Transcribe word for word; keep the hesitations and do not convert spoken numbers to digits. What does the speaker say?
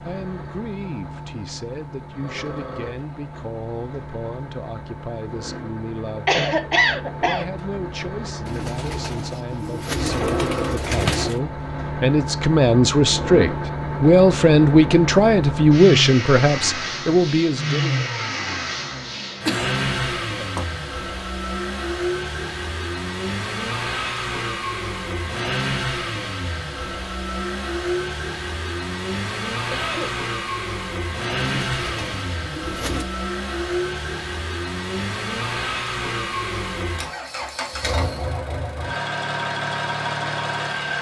I am grieved, he said, that you should again be called upon to occupy this gloomy lodging. I had no choice in the matter, since I am but the servant of the council, and its commands were strict. Well, friend, we can try it if you wish, and perhaps it will be as good as...